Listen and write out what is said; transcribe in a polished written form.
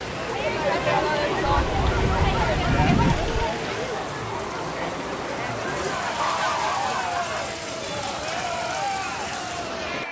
(no speech)